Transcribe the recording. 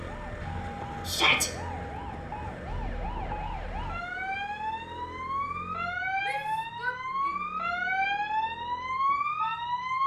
Shit!